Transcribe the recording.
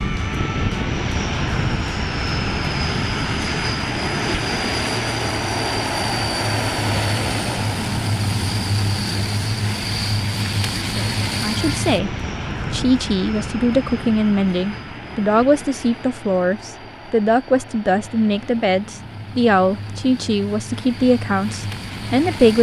I should say, Chi-Chi was to do the cooking and mending, the dog was to sweep the floors, the duck was to dust and make the beds, the owl, Chi-Chi, was to keep the accounts, and the pig was